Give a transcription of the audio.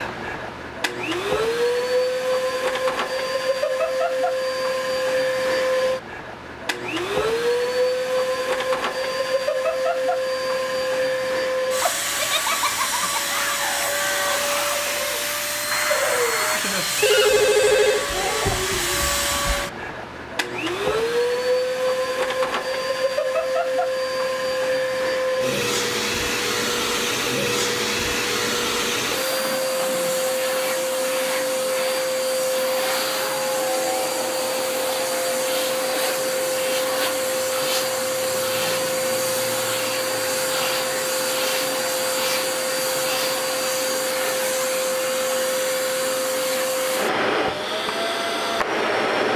(no speech)